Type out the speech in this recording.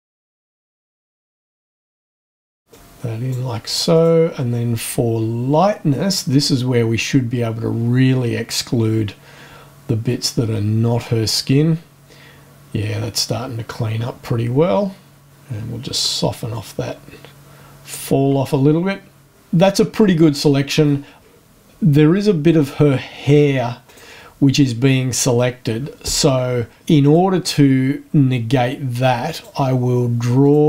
that in like so. And then for lightness, this is where we should be able to really exclude the bits that are not her skin. Yeah, that's starting to clean up pretty well. And we'll just soften off that fall off a little bit. That's a pretty good selection. There is a bit of her hair which is being selected. So in order to negate that, I will draw